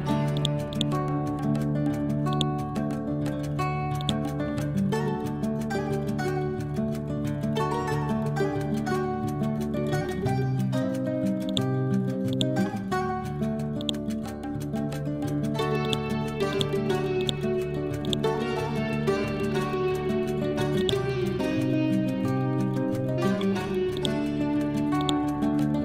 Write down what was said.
(no speech)